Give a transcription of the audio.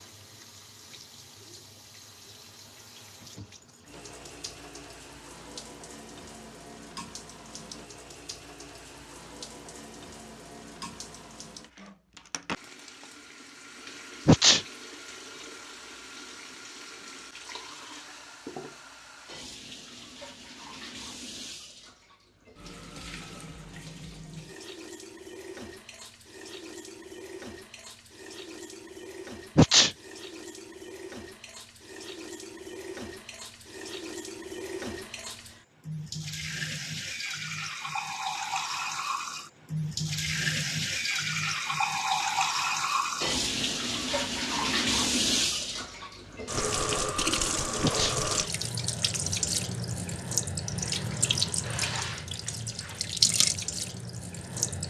(no speech)